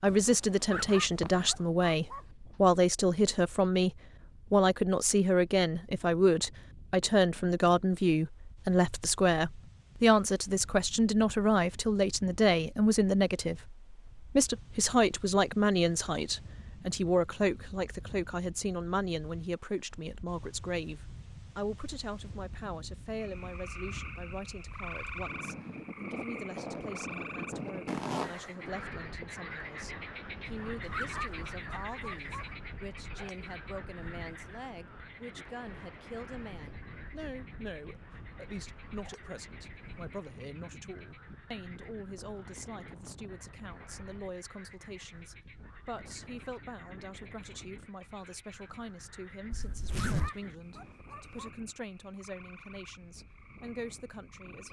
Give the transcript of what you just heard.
I resisted the temptation to dash them away. While they still hid her from me, while I could not see her again, if I would, I turned from the garden view and left the square. The answer to this question did not arrive till late in the day, and was in the negative. His height was like Mannion's height, and he wore a cloak like the cloak I had seen on Mannion when he approached me at Margaret's grave. I will put it out of my power to fail in my resolution by writing to Clara at once, and giving me the letter to place in her hands tomorrow evening when I shall have left London somehows. He knew the histories of all these, which gin had broken a man's leg, which gun had killed a man. No, at least not at present. My brother here, not at all. Gained all his old dislike of the steward's accounts and the lawyer's consultations, but he felt bound, out of gratitude for my father's special kindness to him since his return to England, to put a constraint on his own inclinations, and go to the country as